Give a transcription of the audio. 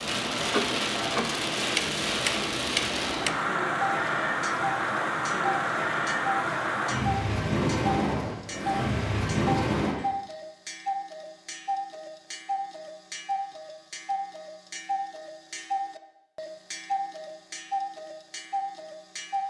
(no speech)